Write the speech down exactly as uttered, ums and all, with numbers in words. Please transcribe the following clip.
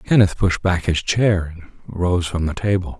Kenneth pushed back his chair and rose from the table.